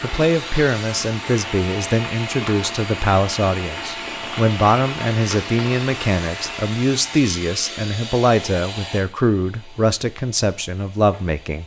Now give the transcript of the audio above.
The play of Pyramus and Thisbe is then introduced to the palace audience, when Bottom and his Athenian mechanics amuse Theseus and Hippolyta with their crude, rustic conception of love-making.